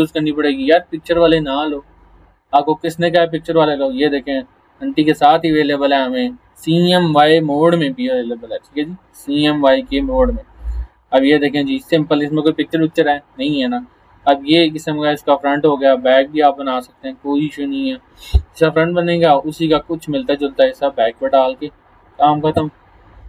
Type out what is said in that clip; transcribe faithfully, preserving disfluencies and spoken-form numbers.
Use करनी पड़ेगी। यार पिक्चर वाले ना लो, आपको किसने कहा पिक्चर वाले लो? ये देखें घंटी के साथ ही अवेलेबल है, हमें सी एम वाई मोड में भी अवेलेबल है। ठीक है जी, सी एम वाई के मोड में। अब ये देखें जी सिंपल, इसमें कोई पिक्चर विक्चर है नहीं है ना। अब ये किस्म का इसका फ्रंट हो गया, बैक भी आप बना सकते हैं, कोई इशू नहीं है। जैसा फ्रंट बनेगा उसी का कुछ मिलता जुलता है, सब बैक पर डाल के काम खत्म।